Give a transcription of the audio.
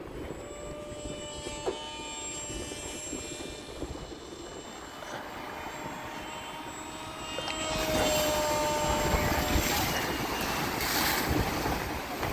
(no speech)